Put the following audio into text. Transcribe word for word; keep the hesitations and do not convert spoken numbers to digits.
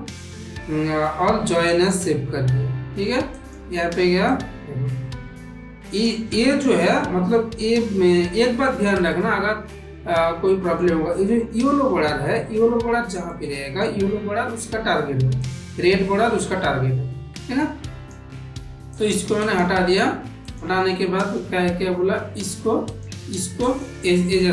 और join as save कर दिया। ठीक है, यहाँ पे गया ये ये जो है मतलब ये में एक बात ध्यान रखना, अगर आ, कोई प्रॉब्लम होगा, ये जो योलो बॉर्डर है, योलो बॉर्डर जहाँ पे रहेगा योलो बॉर्डर उसका टारगेट है, रेड बॉर्डर उसका टारगेट है। ठीक है, तो इसको मैंने हटा दिया। हटाने के बाद क्या क्या बोला, इसको इसको एज